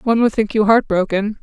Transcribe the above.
One would think you heartbroken.